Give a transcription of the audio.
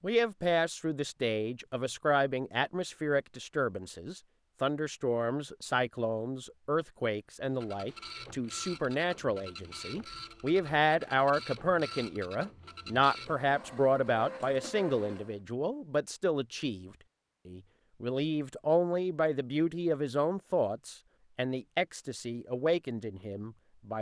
We have passed through the stage of ascribing atmospheric disturbances, thunderstorms, cyclones, earthquakes, and the like, to supernatural agency. We have had our Copernican era, not perhaps brought about by a single individual, but still achieved, relieved only by the beauty of his own thoughts and the ecstasy awakened in him